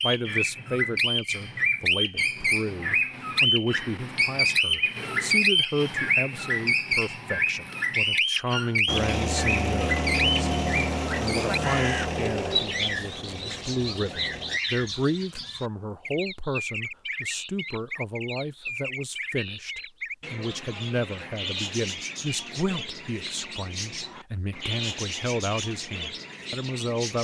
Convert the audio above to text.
spite of this favorite Lancer, the label Prue, under which we have classed her, suited her to absolute perfection. What a charming grand seigneur she was, and what a fine air she had with her blue ribbon. There breathed from her whole person the stupor of a life that was finished, and which had never had a beginning. "Miss Gwilt!" he exclaimed, and mechanically held out his hand. Mademoiselle